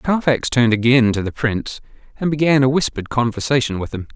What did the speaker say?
Carfax turned again to the prince and began a whispered conversation with him.